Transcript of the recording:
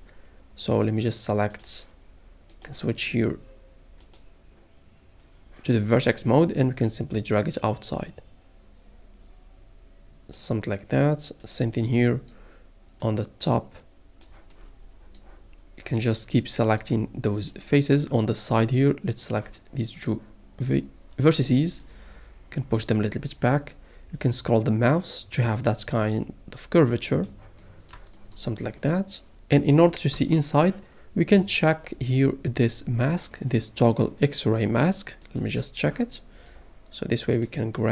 So let me just select, I can switch here to the vertex mode and we can simply drag it outside. Something like that. Same thing here on the top. You can just keep selecting those faces. On the side here, let's select these two vertices. You can push them a little bit back. You can scroll the mouse to have that kind of curvature, something like that. And in order to see inside, we can check here this mask, this toggle X-ray mask. Let me just check it. So this way we can grab